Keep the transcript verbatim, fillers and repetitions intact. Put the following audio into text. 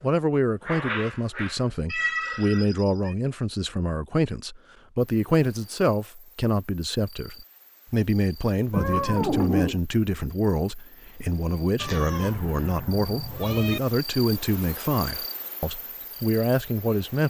Whatever we are acquainted with must be something. We may draw wrong inferences from our acquaintance, but the acquaintance itself cannot be deceptive. It may be made plain by the attempt to imagine two different worlds, in one of which there are men who are not mortal, while in the other two and two make five. We are asking what is meant